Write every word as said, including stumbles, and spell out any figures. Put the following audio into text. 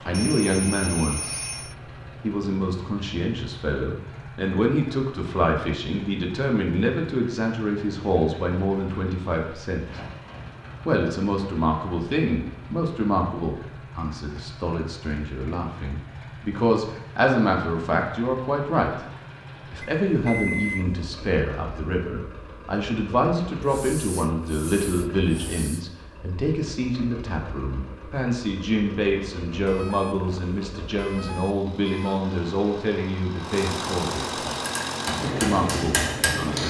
I knew a young man once. He was a most conscientious fellow, and when he took to fly fishing, he determined never to exaggerate his hauls by more than twenty-five percent. Well, it's a most remarkable thing, most remarkable, answered the stolid stranger, laughing, because, as a matter of fact, you are quite right. If ever you have an evening to spare out the river, I should advise you to drop into one of the little village inns and take a seat in the tap room. Fancy Jim Bates and Joe Muggles and Mister Jones and old Billy Maunders all telling you the famous story. Remarkable.